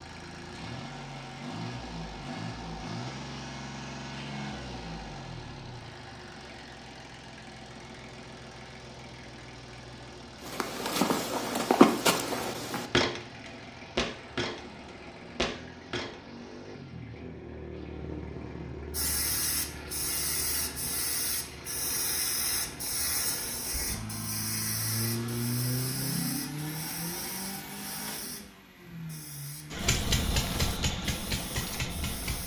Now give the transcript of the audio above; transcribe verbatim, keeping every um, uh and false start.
(no speech)